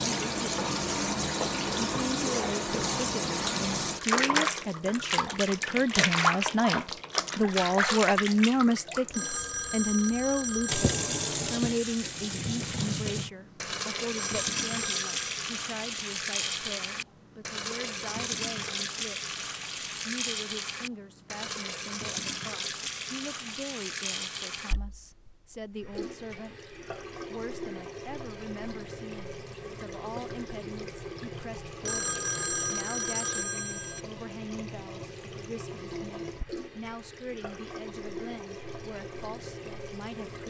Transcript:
He visualized the specific and mysterious adventure that occurred to him last night. The walls were of enormous thickness, and a narrow loophole, terminating a deep embrasure, afforded but scanty light. He tried to recite a prayer, but the words died away on his lips. Neither would his fingers fashion the symbol of a cross. "You look very ill, Sir Thomas," said the old servant. "Worse than I ever remember seeing you." But of all impediments he pressed forward, now dashing beneath overhanging boughs at the risk of his neck, now skirting the edge of a glen where a false step might have